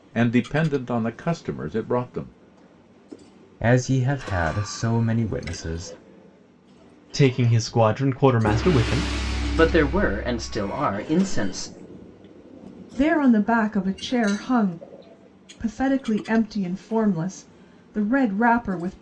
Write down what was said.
and dependent on the customers it brought them. As ye have had so many witnesses. Taking his squadron quartermaster with him. But there were, and still are, incense. There on the back of a chair hung, pathetically empty and formless, the red wrapper with